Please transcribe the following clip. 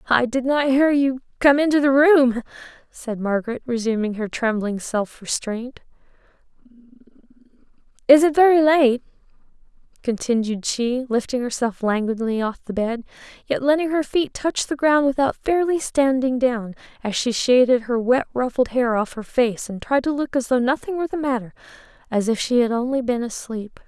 "I did not hear you come into the room," said Margaret, resuming her trembling self-restraint. "Is it very late?" continued she, lifting herself languidly off the bed, yet letting her feet touch the ground without fairly standing down, as she shaded her wet ruffled hair off her face and tried to look as though nothing were the matter, as if she had only been asleep.